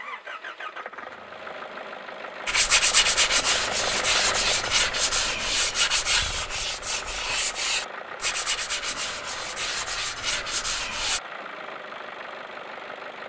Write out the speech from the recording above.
(no speech)